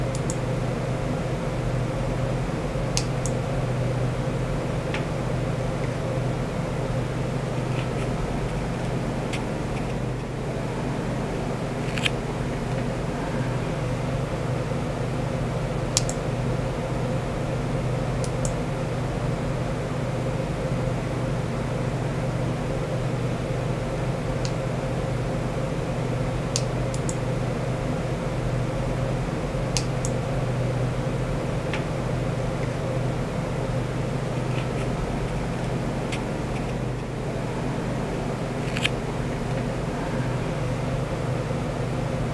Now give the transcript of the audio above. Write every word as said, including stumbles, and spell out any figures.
(no speech)